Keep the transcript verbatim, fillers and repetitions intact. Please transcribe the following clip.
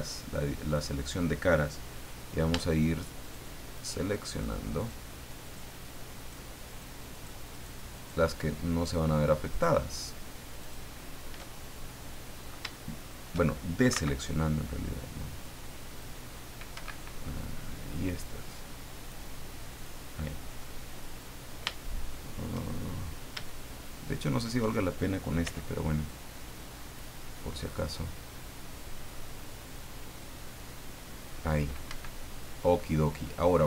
la, la selección de caras y vamos a ir seleccionando las que no se van a ver afectadas. Bueno, deseleccionando en realidad, ¿no? Y estas. Ahí. Uh, de hecho no sé si valga la pena con este, pero bueno, por si acaso. Ahí. Okidoki. Ahora